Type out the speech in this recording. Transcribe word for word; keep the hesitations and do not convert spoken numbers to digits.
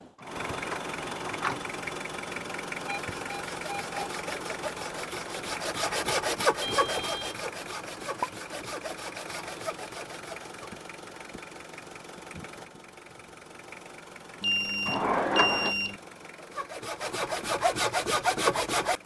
(no speech)